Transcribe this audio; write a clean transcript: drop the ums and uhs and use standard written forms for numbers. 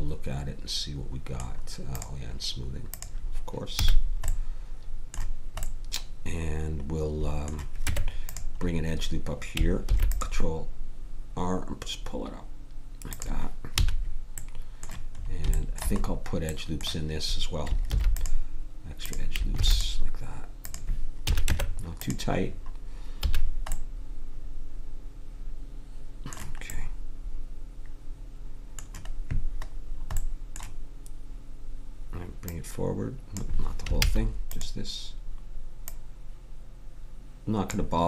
look at it and see what we got. Oh yeah, and smoothing, of course. And we'll bring an edge loop up here. Control R and just pull it up like that. And I think I'll put edge loops in this as well. Extra edge loops like that. Not too tight. Okay. And bring it forward. Not the whole thing, just this. I'm not going to bother.